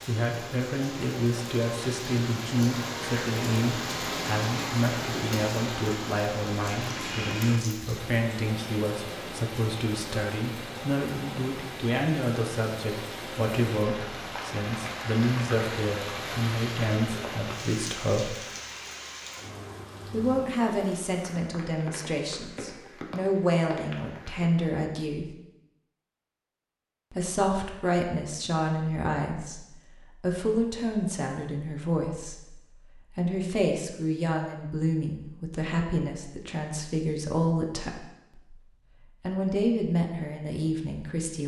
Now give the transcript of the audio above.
We had apparently used clear system to tune settling in and not being able to apply her mind to the music or painting she was supposed to study, nor to any other subject whatever, since the needs of their inheritance had pleased her. We won't have any sentimental demonstrations, no wailing or tender adieu. A soft brightness shone in her eyes, a fuller tone sounded in her voice, and her face grew young and blooming with the happiness that transfigures all it touches. And when David met her in the evening, Christie